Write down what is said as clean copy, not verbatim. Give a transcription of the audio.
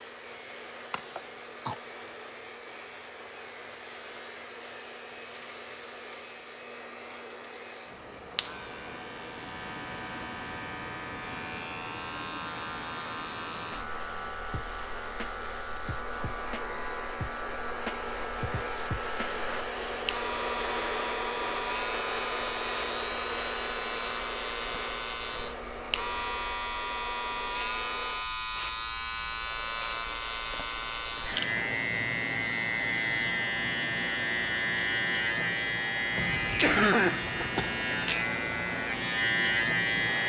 (no speech)